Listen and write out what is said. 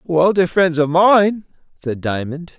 "Well, they're friends of mine," said Diamond.